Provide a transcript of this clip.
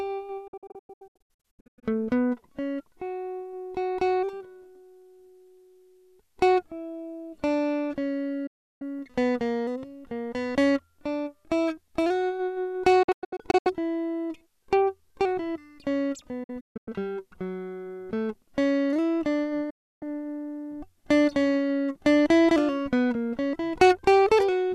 (no speech)